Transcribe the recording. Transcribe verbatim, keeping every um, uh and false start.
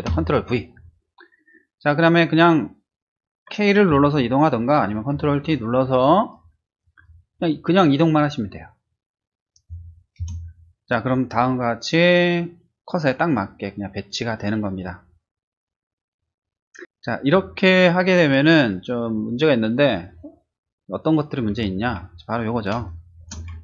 컨트롤 V. 자, 그 다음에 그냥 K를 눌러서 이동하던가 아니면 컨트롤 T 눌러서 그냥, 그냥 이동만 하시면 돼요. 자, 그럼 다음과 같이 컷에 딱 맞게 그냥 배치가 되는 겁니다. 자, 이렇게 하게 되면은 좀 문제가 있는데 어떤 것들이 문제 있냐? 바로 요거죠.